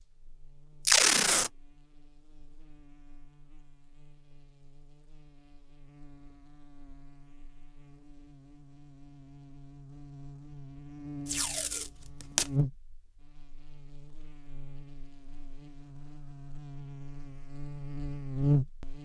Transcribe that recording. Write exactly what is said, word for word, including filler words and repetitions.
(no speech)